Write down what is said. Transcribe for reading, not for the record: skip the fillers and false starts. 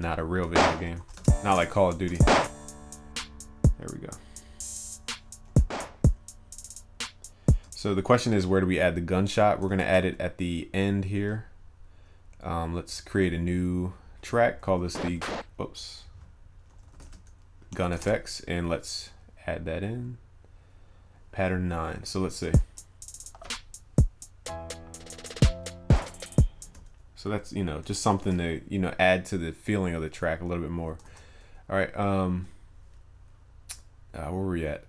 Not a real video game. Not like Call of Duty. There we go. So the question is, where do we add the gunshot? We're going to add it at the end here. Let's create a new track. Call this the gun effects, and let's add that in. Pattern 9. So let's see. So that's, you know, just something to, you know, add to the feeling of the track a little bit more. All right. Where were we at?